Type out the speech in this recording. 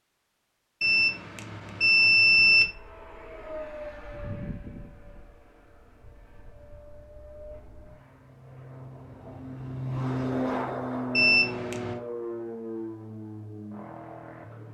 (no speech)